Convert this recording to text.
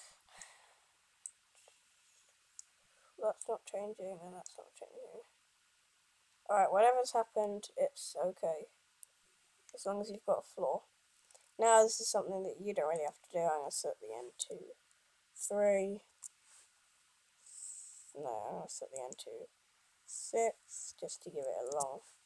That's not changing, and that's not changing. Alright, whatever's happened, it's okay. As long as you've got a floor. Now this is something that you don't really have to do. I'm going to set the end to 3. No, I'm going to set the end to 6, just to give it a long